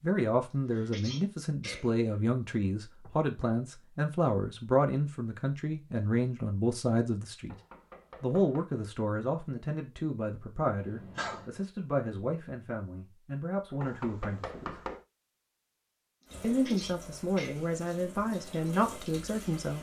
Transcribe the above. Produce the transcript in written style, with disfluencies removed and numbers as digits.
Very often there is a magnificent display of young trees, potted plants, and flowers brought in from the country and ranged on both sides of the street. The whole work of the store is often attended to by the proprietor, assisted by his wife and family, and perhaps 1 or 2 apprentices. He injured himself this morning, whereas I had advised him not to exert himself.